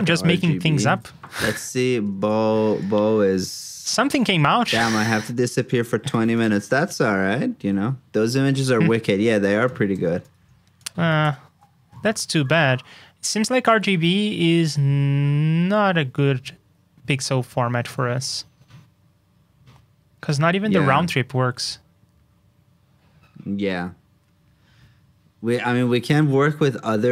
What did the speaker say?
just making things up. Let's see. Bo is... Something came out. Damn, I have to disappear for 20 minutes. That's all right, you know. Those images are wicked. Yeah, they are pretty good. That's too bad. It seems like RGB is not a good pixel format for us. Because not even the round trip works. Yeah. We can work with other